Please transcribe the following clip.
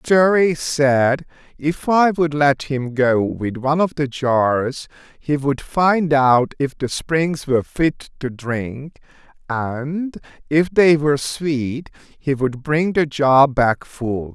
Jerry said if I would let him go with one of the jars, he would find out if the springs were fit to drink, and if they were sweet, he would bring the jar back full.